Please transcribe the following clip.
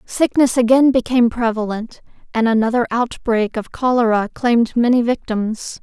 Sickness again became prevalent, and another outbreak of cholera claimed many victims.